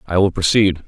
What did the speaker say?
I will proceed.